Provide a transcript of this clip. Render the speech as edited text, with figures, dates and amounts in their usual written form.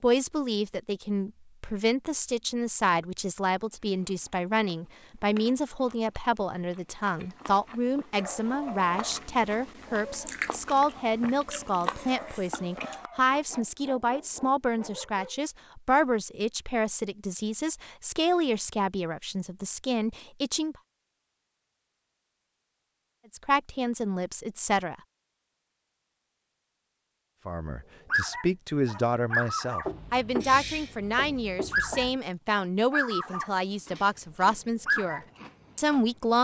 Boys believe that they can prevent the stitch in the side, which is liable to be induced by running, by means of holding a pebble under the tongue. Salt rheum, eczema, rash, tetter, herpes, scald head, milk scald, plant poisoning, hives, mosquito bites, small burns or scratches, barber's itch, parasitic diseases, scaly or scabby eruptions of the skin, itching, cracked hands and lips, etc. Farmer, to speak to his daughter myself. I've been doctoring for 9 years for same and found no relief until I used a box of Rossman's Cure. Some week-long